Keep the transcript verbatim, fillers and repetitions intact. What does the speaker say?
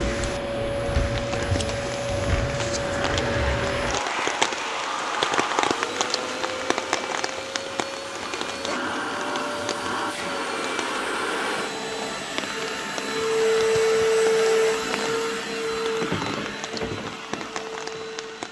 (no speech)